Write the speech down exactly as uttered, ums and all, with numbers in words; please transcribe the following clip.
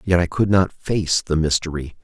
Yet I could not face the mystery.